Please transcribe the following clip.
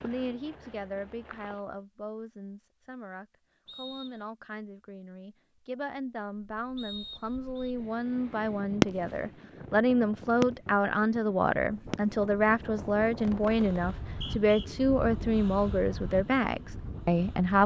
When they had heaped together a big pile of boughs and samarak, colum, and all kinds of greenery, Ghibba and Thumb bound them clumsily one by one together, letting them float out onto the water, until the raft was large and buoyant enough to bear 2 or 3 Mulgars with their bags, and Hop